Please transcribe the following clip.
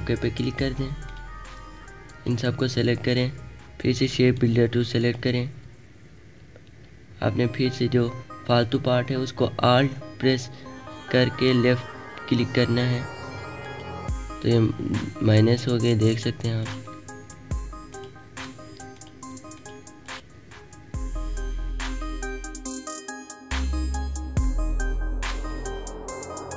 Okay पे click कर दें, इन सबको सेलेक्ट करें, फिर से शेप बिल्डर टूल सेलेक्ट करें। आपने फिर से जो फालतू पार्ट है उसको आल्ट प्रेस करके लेफ़्ट क्लिक करना है, तो ये माइनस हो गए, देख सकते हैं आप।